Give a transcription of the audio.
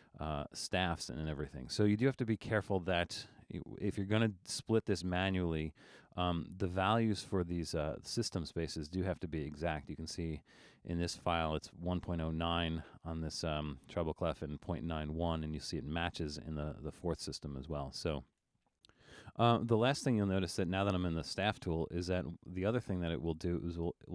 staffs and everything. So you do have to be careful that if you're going to split this manually, the values for these system spaces do have to be exact. You can see in this file it's 1.09 on this treble clef and 0.91, and you see it matches in the fourth system as well. So the last thing you'll notice that now that I'm in the staff tool is that the other thing that it will do is will